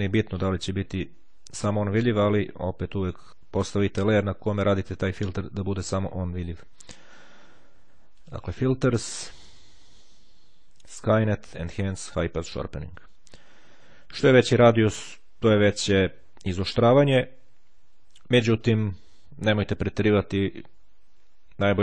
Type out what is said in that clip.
Nije bitno da li će biti samo on vidljiv, ali opet uvijek postavite layer na kome radite taj filter da bude samo on vidljiv. Dakle, filters, Skynet, Enhance, High Path Sharpening. Što je veći radijus, to je veće izoštravanje. Međutim, nemojte pretjerivati.